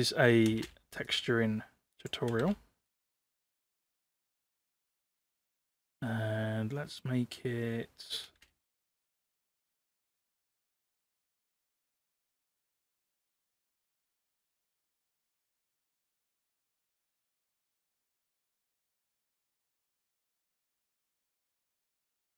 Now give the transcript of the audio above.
is a texturing tutorial, and let's make it